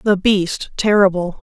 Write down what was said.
The beast, terrible.